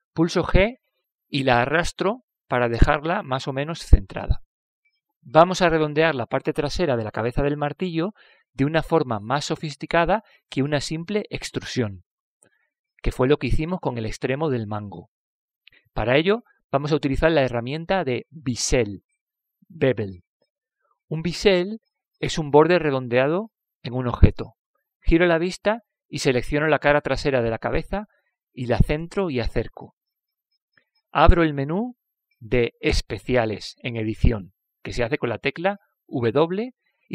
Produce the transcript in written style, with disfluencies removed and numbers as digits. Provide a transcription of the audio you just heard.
Pulso G y la arrastro para dejarla más o menos centrada. Vamos a redondear la parte trasera de la cabeza del martillo de una forma más sofisticada que una simple extrusión, que fue lo que hicimos con el extremo del mango. Para ello vamos a utilizar la herramienta de bisel, bevel. Un bisel es un borde redondeado en un objeto. Giro la vista y selecciono la cara trasera de la cabeza y la centro y acerco. Abro el menú de especiales en edición, que se hace con la tecla W